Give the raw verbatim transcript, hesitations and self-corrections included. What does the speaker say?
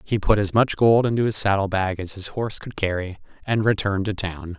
He put as much gold into his saddlebag as his horse could carry and returned to town.